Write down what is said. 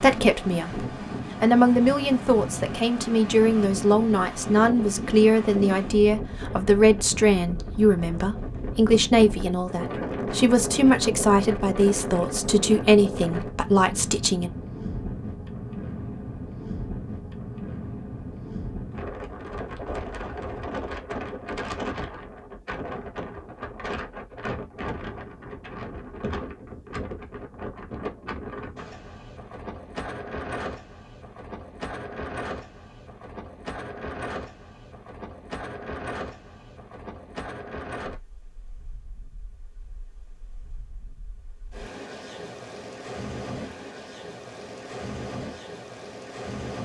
That kept me up, and among the million thoughts that came to me during those long nights, none was clearer than the idea of the Red Strand, you remember, English Navy and all that. She was too much excited by these thoughts to do anything but light stitching it.